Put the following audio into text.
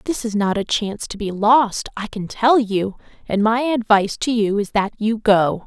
This is not a chance to be lost, I can tell you, and my advice to you is that you go.